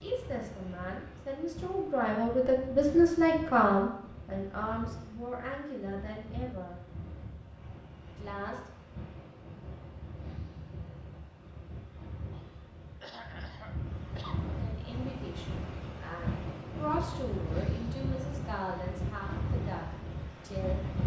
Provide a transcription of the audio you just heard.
He's businessman, semi-stock driver with a business-like calm and arms more angular than ever. At last, an invitation and crossed over into Mrs. Garland's half of the garden till